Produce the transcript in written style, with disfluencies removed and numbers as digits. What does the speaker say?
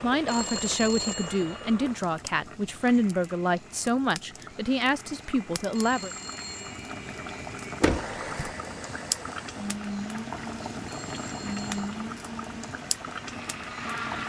Clyde offered to show what he could do, and did draw a cat, which Frendenberger liked so much that he asked his pupil to elaborate.